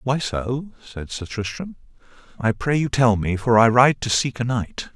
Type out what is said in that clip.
"Why so?" said Sir Tristram. "I pray you tell me, for I ride to seek a knight."